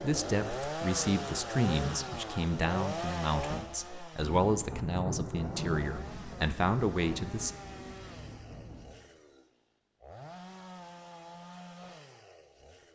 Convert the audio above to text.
This depth received the streams which came down from the mountains, as well as the canals of the interior, and found a way to the sea.